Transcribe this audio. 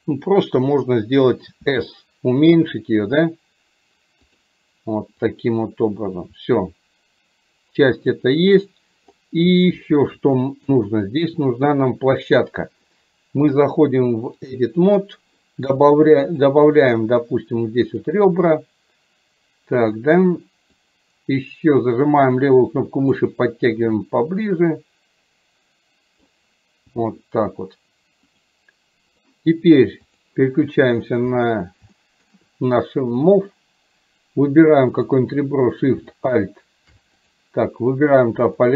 Ну, просто можно сделать S. Уменьшить ее, да? Вот таким вот образом. Все. Часть это есть. И еще что нужно. Здесь нужна нам площадка. Мы заходим в Edit Mode. Добавляем, допустим, здесь вот ребра. Так, да. Еще зажимаем левую кнопку мыши, подтягиваем поближе. Вот так вот. Теперь переключаемся на наш MOV. Выбираем какое-нибудь ребро Shift-Alt. Так, выбираем тополя.